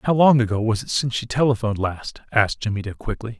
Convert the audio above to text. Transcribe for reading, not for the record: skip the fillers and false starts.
"How long ago was it since she telephoned last?" asked Jamida quickly.